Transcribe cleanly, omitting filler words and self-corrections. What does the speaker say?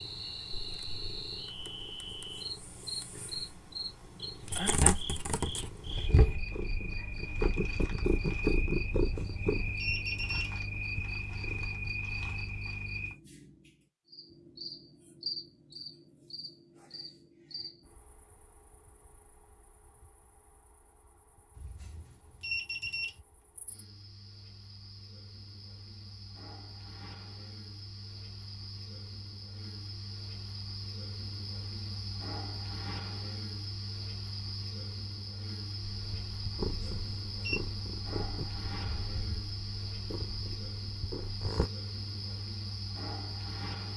(no speech)